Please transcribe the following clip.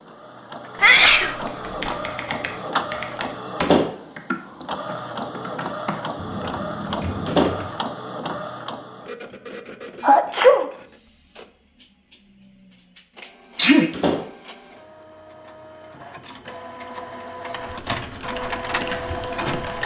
(no speech)